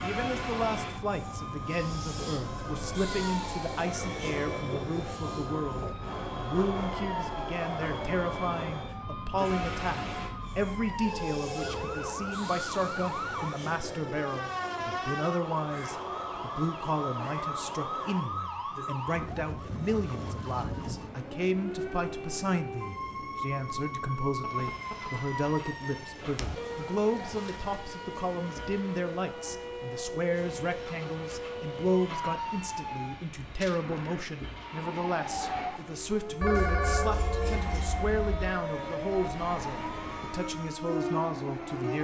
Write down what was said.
Even as the last flights of the Gens of Earth were slipping into the icy air from the roof of the world, the rune cubes began their terrifying, appalling attack, every detail of which could be seen by Sarka from the master barrel. Had it been otherwise, the blue column might have struck inward and wiped out millions of lives. "I came to fight beside thee," she answered composedly, though her delicate lips quivered. The globes on the tops of the columns dimmed their lights, and the squares, rectangles, and globes got instantly into terrible motion. Nevertheless, with a swift move it slapped a tentacle squarely down over the hole's nozzle, but touching his hole's nozzle to the